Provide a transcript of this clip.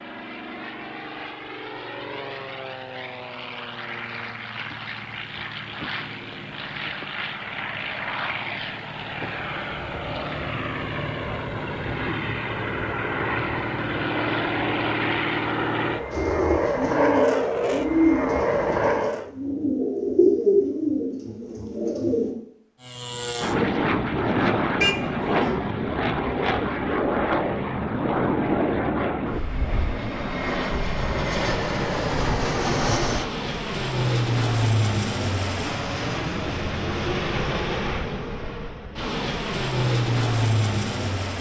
(no speech)